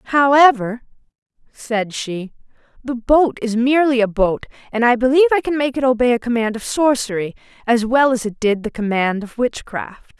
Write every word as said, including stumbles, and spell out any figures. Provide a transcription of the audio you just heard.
"However," said she, "the boat is merely a boat, and I believe I can make it obey a command of sorcery, as well as it did the command of witchcraft."